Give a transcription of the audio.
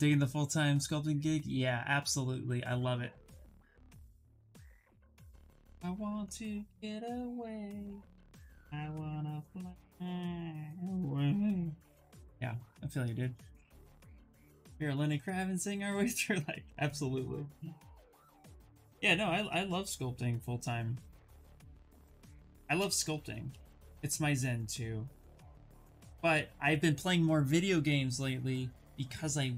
Digging the full-time sculpting gig? Yeah, absolutely. I love it. I want to get away. I wanna fly away. Yeah, I feel you, dude. Hear Lenny Kravitz sing our way through, like, absolutely. Yeah, no, I love sculpting full-time. I love sculpting. It's my zen, too. But I've been playing more video games lately because I